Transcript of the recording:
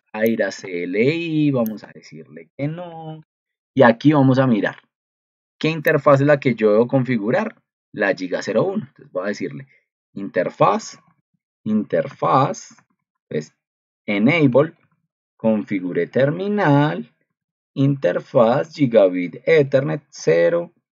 a ir a CLI, vamos a decirle que no. Y aquí vamos a mirar qué interfaz es la que yo debo configurar, la Giga 01. Entonces voy a decirle interfaz, pues, enable, configure terminal, interfaz gigabit ethernet 0,